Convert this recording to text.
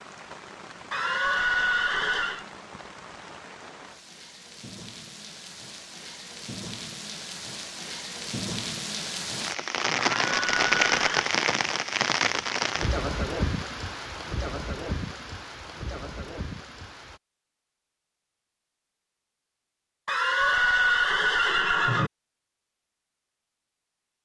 (no speech)